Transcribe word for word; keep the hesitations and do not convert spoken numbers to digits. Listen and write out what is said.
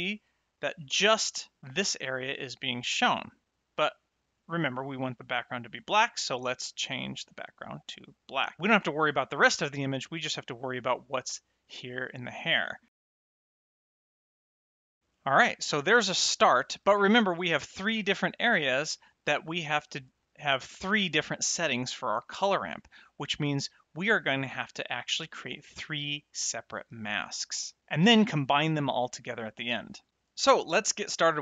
see that just this area is being shown. But remember, we want the background to be black, so let's change the background to black. We don't have to worry about the rest of the image, we just have to worry about what's here in the hair. All right, so there's a start, but remember we have three different areas that we have to have three different settings for our color ramp, which means we are going to have to actually create three separate masks and then combine them all together at the end. So let's get started